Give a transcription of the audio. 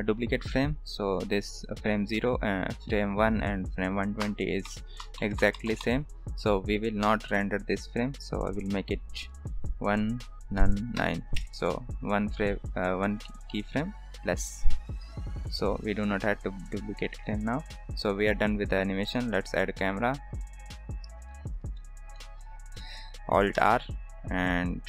duplicate frame. So this frame 0 and frame 1 and frame 120 is exactly same, so we will not render this frame. So I will make it 1 none 9, so one keyframe less. So we do not have to duplicate frame now. So we are done with the animation. Let's add a camera. Alt R and